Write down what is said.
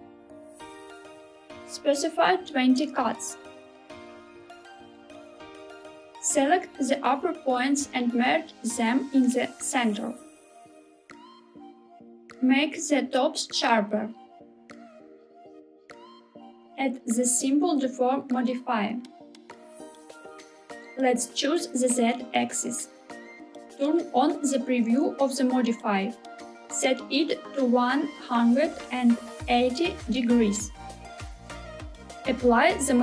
Specify 20 cuts. Select the upper points and merge them in the center. Make the tops sharper. Add the simple deform modifier. Let's choose the Z-axis. Turn on the preview of the modifier. Set it to 180 degrees. Apply the